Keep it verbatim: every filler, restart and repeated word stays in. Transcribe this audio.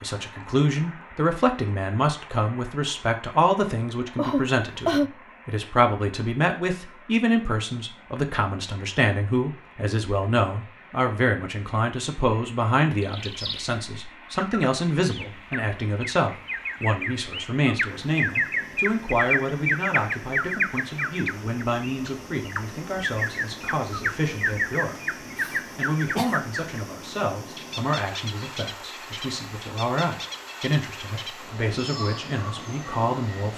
To such a conclusion, the reflecting man must come with respect to all the things which can be presented to him. It is probably to be met with even in persons of the commonest understanding, who, as is well known, are very much inclined to suppose behind the objects of the senses something else invisible and acting of itself. One resource remains to us, namely, to inquire whether we do not occupy different points of view when by means of freedom we think ourselves as causes efficient a priori, and when we form our conception of ourselves from our actions as effects, which we see before our eyes, get interest in it, the basis of which in us we call the moral